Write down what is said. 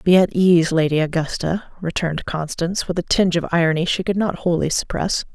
"Be at ease, Lady Augusta," returned Constance, with a tinge of irony she could not wholly suppress.